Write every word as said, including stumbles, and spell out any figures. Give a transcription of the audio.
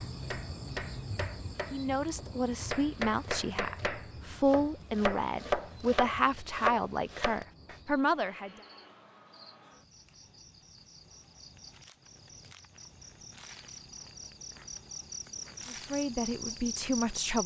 He noticed what a sweet mouth she had, full and red, with a half childlike curve. Her mother had died. Afraid that it would be too much trouble